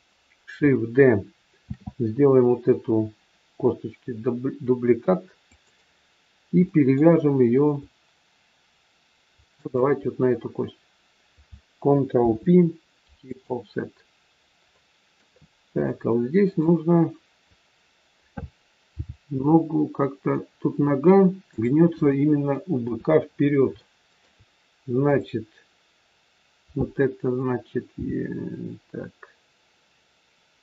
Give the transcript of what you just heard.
Shift-D. Сделаем вот эту косточку дубликат и перевяжем ее. Давайте вот на эту кость. Ctrl-P, Keep Offset. Так, а вот здесь нужно ногу как-то, тут нога гнется именно у быка вперед. Значит, вот это значит, так,